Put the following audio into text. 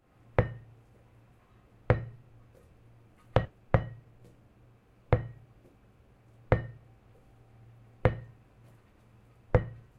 (no speech)